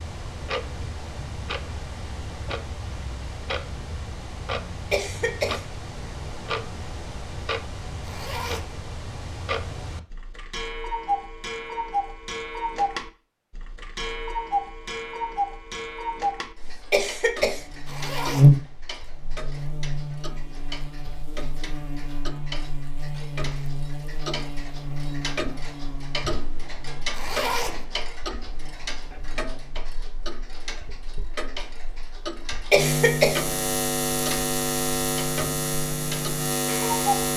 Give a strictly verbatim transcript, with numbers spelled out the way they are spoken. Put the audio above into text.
(no speech)